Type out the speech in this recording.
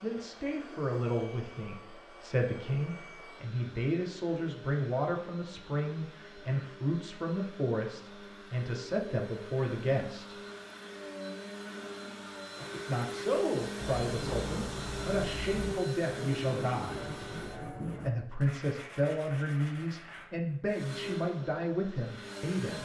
"Then stay for a little with me," said the king, and he bade his soldiers bring water from the spring and fruits from the forest, and to set them before the guest. "Not so," cried the sultan, "but a shameful death you shall die." And the princess fell on her knees and begged she might die with him, Ada.